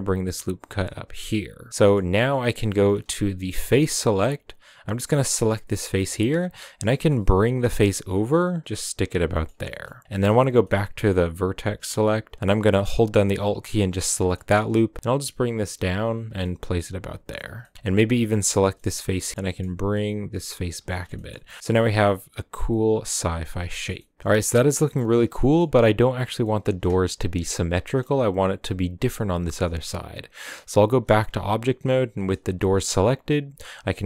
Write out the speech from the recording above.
bring this loop cut up here. So now I can go to the face select. I'm just going to select this face here, and I can bring the face over, just stick it about there. And then I want to go back to the vertex select, and I'm going to hold down the Alt key and just select that loop. And I'll just bring this down and place it about there. And maybe even select this face, and I can bring this face back a bit. So now we have a cool sci-fi shape. All right, so that is looking really cool, but I don't actually want the doors to be symmetrical. I want it to be different on this other side. So I'll go back to object mode, and with the doors selected, I can